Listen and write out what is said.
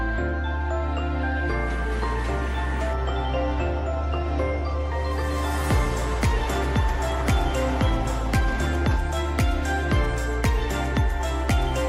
(no speech)